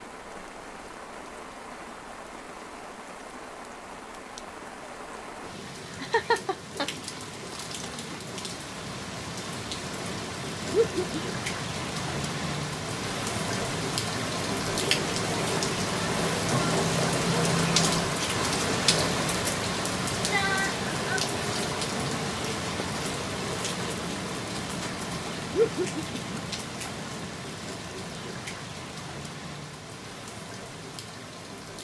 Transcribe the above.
(no speech)